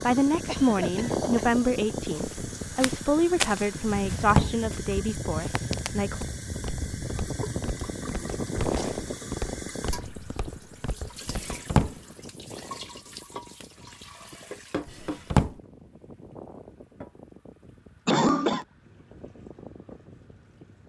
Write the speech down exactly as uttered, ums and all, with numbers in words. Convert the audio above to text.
By the next morning, November eighteenth, I was fully recovered from my exhaustion of the day before, and I